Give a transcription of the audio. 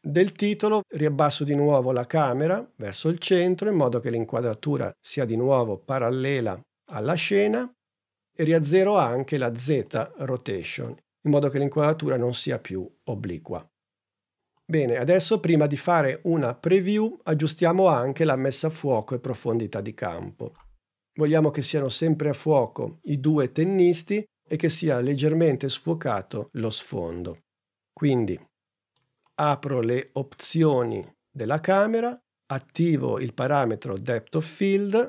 del titolo riabbasso di nuovo la camera verso il centro in modo che l'inquadratura sia di nuovo parallela alla scena e riazzero anche la Z rotation in modo che l'inquadratura non sia più obliqua. Bene, adesso prima di fare una preview aggiustiamo anche la messa a fuoco e profondità di campo. Vogliamo che siano sempre a fuoco i due tennisti e che sia leggermente sfuocato lo sfondo. Quindi apro le opzioni della camera, attivo il parametro Depth of Field